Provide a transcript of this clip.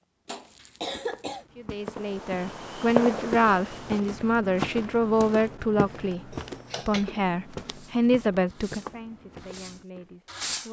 A few days later, when with Ralph and his mother she drove over to Lockleigh upon Ayr, Elizabeth took a fancy to the young ladies,